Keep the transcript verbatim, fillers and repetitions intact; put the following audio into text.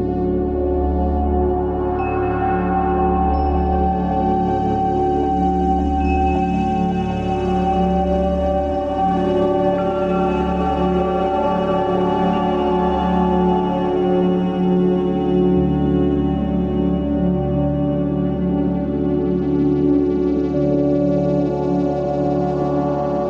(no speech)